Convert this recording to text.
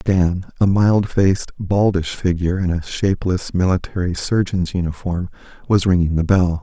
Dan, a mild-faced, baldish figure in a shapeless military surgeon's uniform, was ringing the bell.